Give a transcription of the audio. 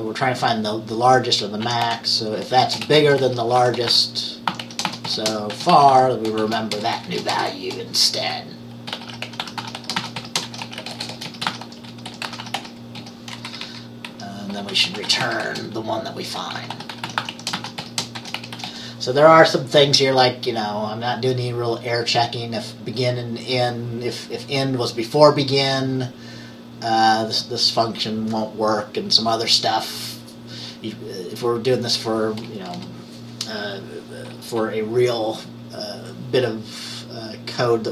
We're trying to find the largest or the max, so if that's bigger than the largest so far, we remember that new value instead. And then we should return the one that we find. So there are some things here, like, you know, I'm not doing any real error checking. If begin and end, if end was before begin, this function won't work, and some other stuff. If we're doing this for, you know, for a real bit of code that